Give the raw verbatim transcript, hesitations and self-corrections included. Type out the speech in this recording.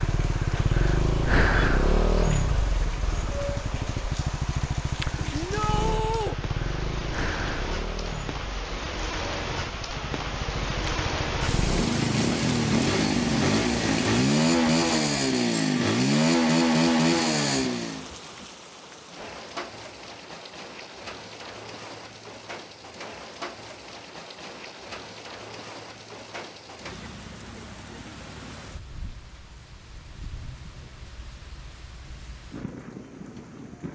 (no speech)